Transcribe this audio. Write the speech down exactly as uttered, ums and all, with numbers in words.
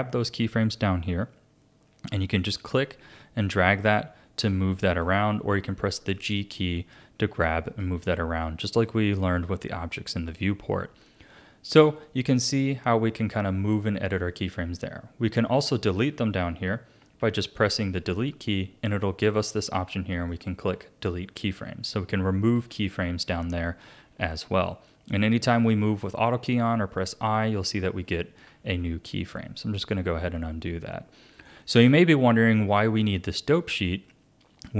those keyframes down here, and you can just click and drag that to move that around, or you can press the G key to grab and move that around, just like we learned with the objects in the viewport. So you can see how we can kind of move and edit our keyframes there. We can also delete them down here by just pressing the delete key, and it'll give us this option here, and we can click delete keyframes. So we can remove keyframes down there as well. And anytime we move with auto key on or press I, you'll see that we get a new keyframe. So I'm just going to go ahead and undo that. So you may be wondering why we need this dope sheet